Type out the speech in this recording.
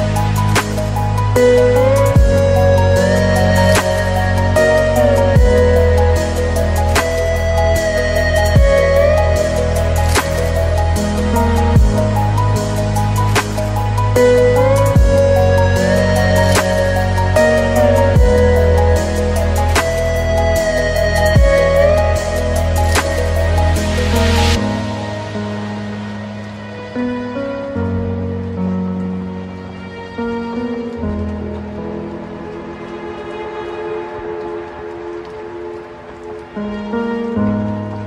(no speech)